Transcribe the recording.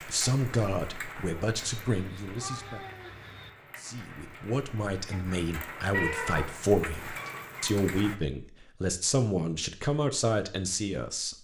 Some god, we're but to bring Ulysses back. See with what might and main I would fight for him. You're weeping, lest someone should come outside and see us.